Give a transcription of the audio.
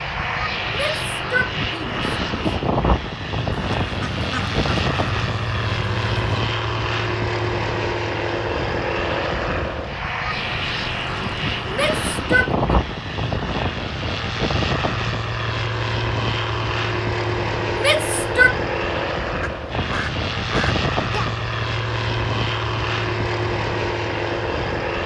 (no speech)